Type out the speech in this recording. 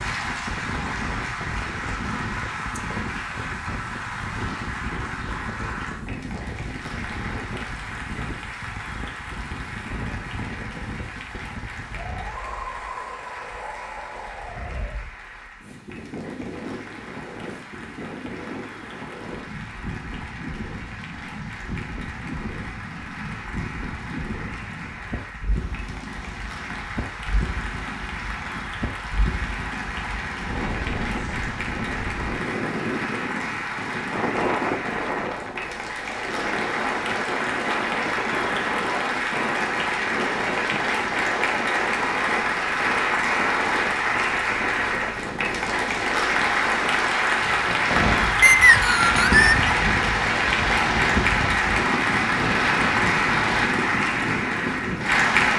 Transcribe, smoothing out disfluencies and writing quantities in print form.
(no speech)